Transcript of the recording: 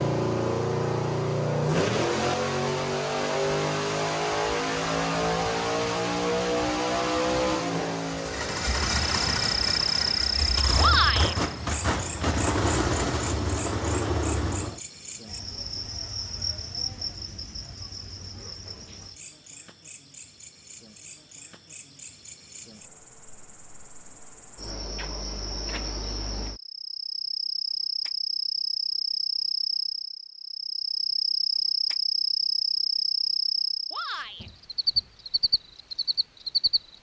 (no speech)